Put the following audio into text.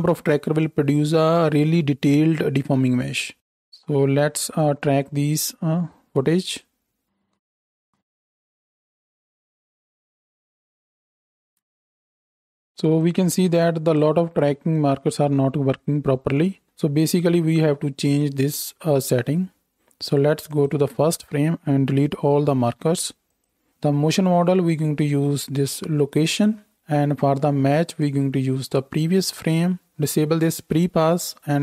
of tracker will produce a really detailed deforming mesh. So let's track these footage. So we can see that the lot of tracking markers are not working properly. So basically we have to change this setting. So let's go to the first frame and delete all the markers. The motion model, we're going to use this location, and for the match we're going to use the previous frame. Disable this pre-pass and